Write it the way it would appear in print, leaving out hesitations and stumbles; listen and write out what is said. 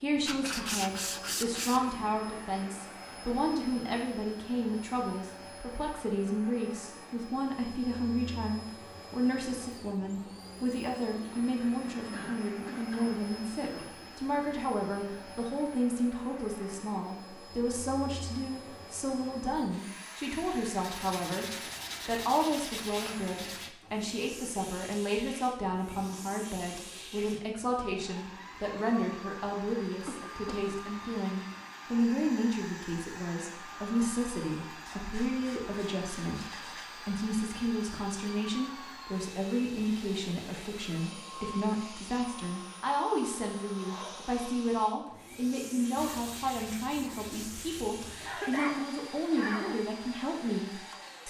Here she was to head the strong tower of defense, the one to whom everybody came with troubles, perplexities, and griefs. With one, I feed a hungry child, or nurse a sick woman. With the other, I make more children hungry and more women sick. To Margaret, however, the whole thing seemed hopelessly small. There was so much to do, so little done. She told herself, however, that all this was well and good, and she ate the supper and laid herself down upon the hard bed with an exaltation that rendered her oblivious to taste and feeling. From the very nature of the case it was, of necessity, a period of adjustment, and to Mrs. Kendall's consternation, there was every indication of fiction, if not disaster. I always send for you, if I see you at all, and that you know how hard I'm trying to help these people, and that you're the only one here that can help me.